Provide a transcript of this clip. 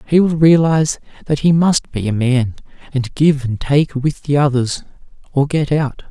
he will realize that he must be a man and give and take with the others, or get out.